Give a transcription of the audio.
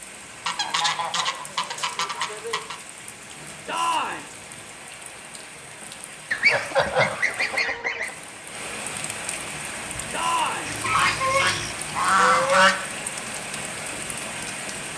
Die! Die!